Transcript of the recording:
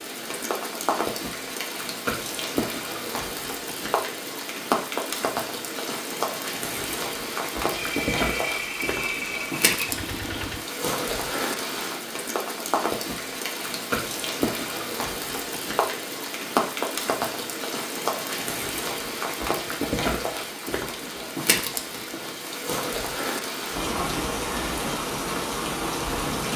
(no speech)